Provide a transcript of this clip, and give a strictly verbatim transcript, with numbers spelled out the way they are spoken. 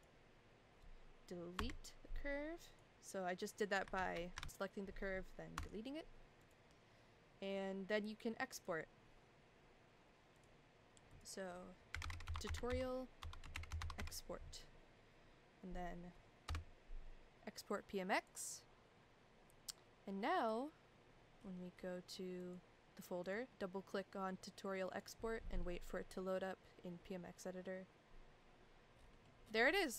delete the curve. So I just did that by selecting the curve, then deleting it. And then you can export. So tutorial export, and then export P M X. And now when we go to the folder, double click on tutorial export and wait for it to load up in P M X editor. There it is.